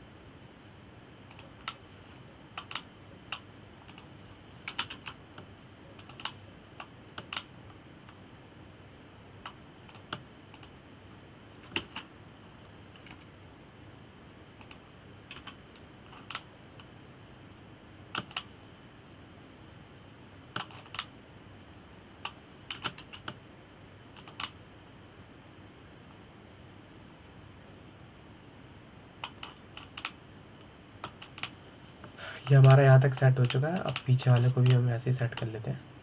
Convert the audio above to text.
ये हमारा यहाँ तक सेट हो चुका है। अब पीछे वाले को भी हम ऐसे ही सेट कर लेते हैं।